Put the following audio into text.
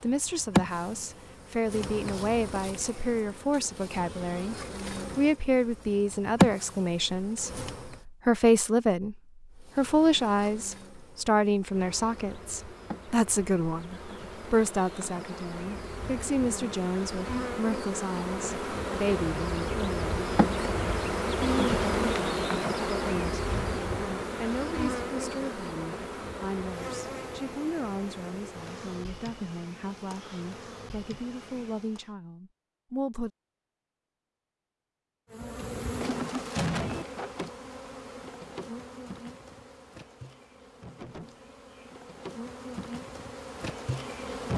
The mistress of the house, fairly beaten away by superior force of vocabulary, reappeared with these and other exclamations, her face livid, her foolish eyes starting from their sockets. "That's a good one," burst out the secretary, fixing Mr. Jones with mirthless eyes. "Baby, and nobody's to disturb him. I'm nurse." She flung her arms around his neck and looked up at him, half laughing, like a beautiful, loving child. "We'll put..."